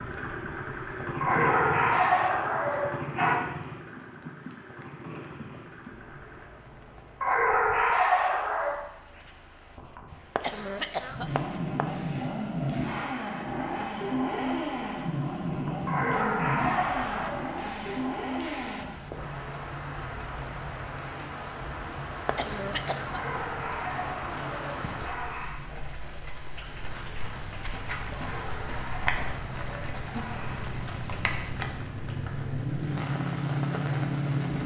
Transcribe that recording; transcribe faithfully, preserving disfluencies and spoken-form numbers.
(no speech)